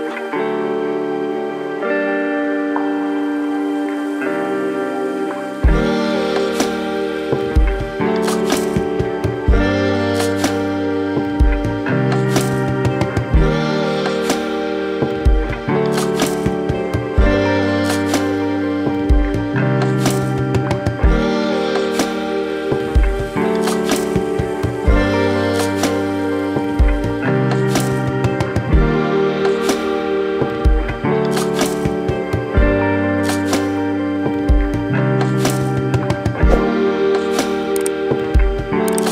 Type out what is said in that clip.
(no speech)